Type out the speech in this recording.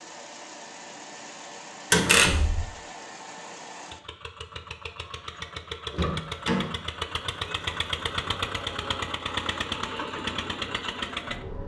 (no speech)